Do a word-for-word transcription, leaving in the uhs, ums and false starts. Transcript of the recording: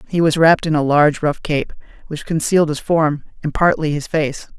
He was wrapped in a large, rough cape, which concealed his form and partly his face.